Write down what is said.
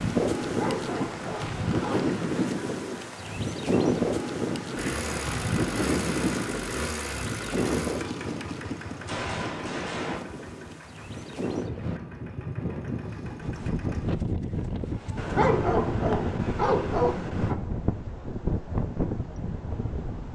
(no speech)